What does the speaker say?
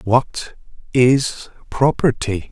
What is property?